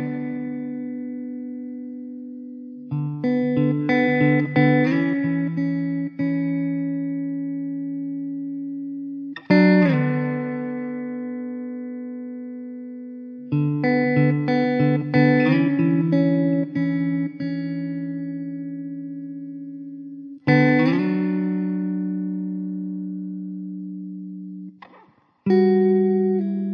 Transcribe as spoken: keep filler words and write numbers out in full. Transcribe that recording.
(no speech)